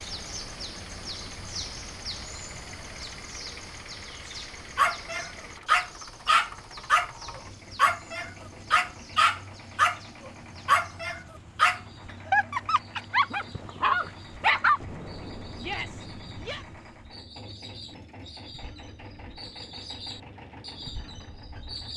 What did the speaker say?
(no speech)